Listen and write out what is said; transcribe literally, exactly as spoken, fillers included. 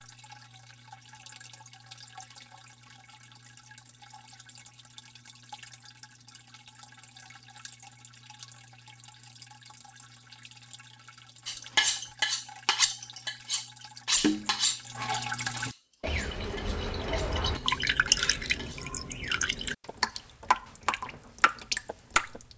(no speech)